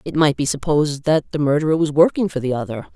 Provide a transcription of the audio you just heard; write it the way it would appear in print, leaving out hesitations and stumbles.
It might be supposed that the murderer was working for the other.